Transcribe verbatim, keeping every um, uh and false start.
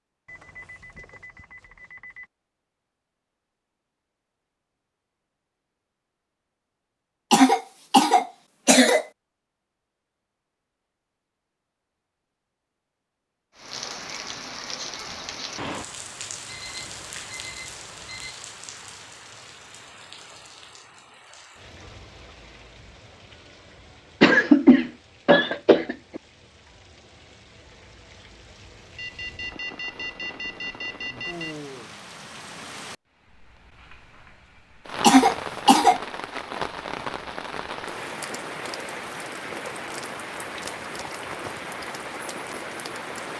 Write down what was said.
(no speech)